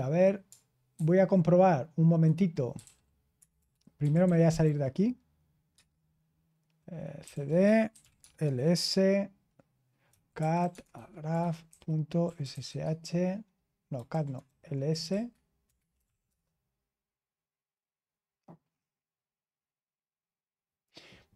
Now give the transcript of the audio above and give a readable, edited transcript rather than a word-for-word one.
A ver, voy a comprobar un momentito. Primero me voy a salir de aquí. cd ls cat graph.ssh, no, cat no, ls.